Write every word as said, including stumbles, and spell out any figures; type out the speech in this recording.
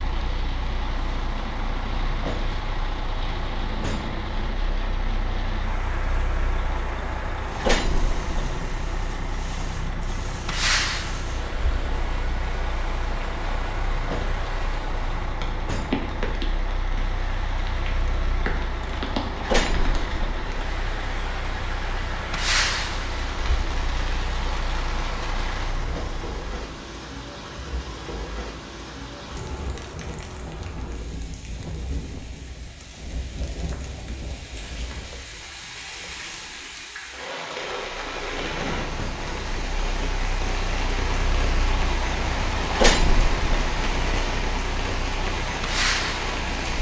(no speech)